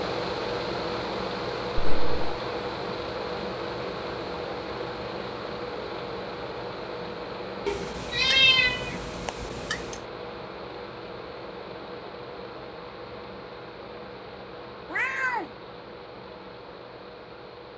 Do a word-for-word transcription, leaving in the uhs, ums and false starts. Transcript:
Wow.